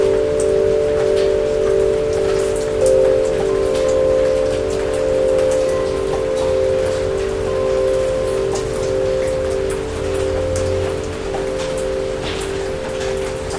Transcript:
(no speech)